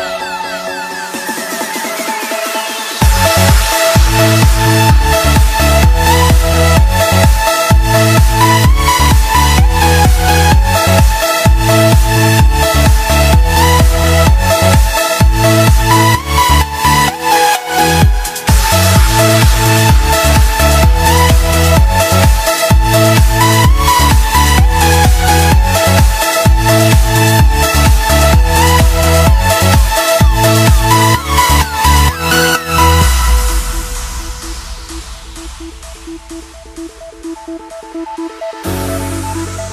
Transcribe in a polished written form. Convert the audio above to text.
(no speech)